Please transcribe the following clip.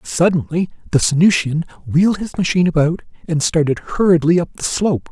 Suddenly, the Sanusian wheeled his machine about and started hurriedly up the slope.